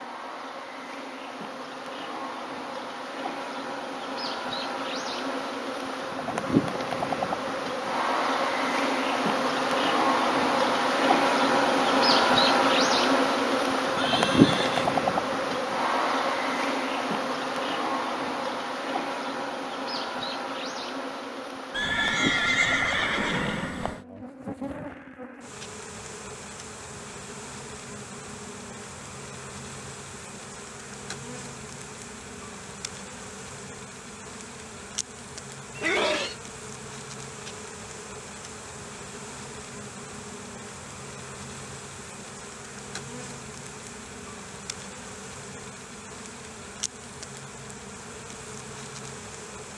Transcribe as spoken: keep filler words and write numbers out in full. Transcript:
(no speech)